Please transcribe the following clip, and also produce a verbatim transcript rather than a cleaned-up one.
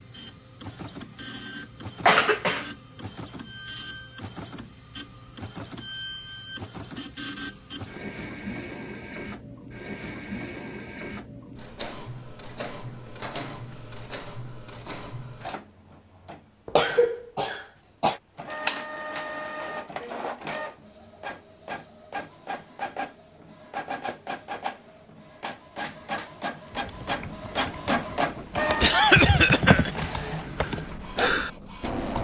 (no speech)